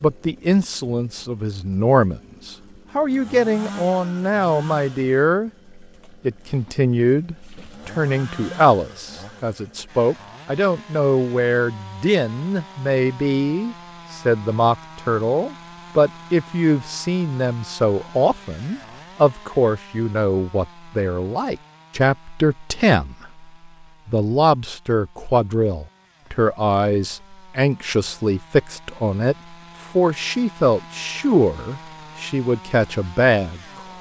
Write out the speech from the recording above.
but the insolence of his Normans. "How are you getting on now, my dear?" it continued, turning to Alice as it spoke. "I don't know where Din may be," said the Mock Turtle, "but if you've seen them so often, of course you know what they're like." Chapter 10. The Lobster Quadrille. Her eyes anxiously fixed on it, for she felt sure she would catch a bad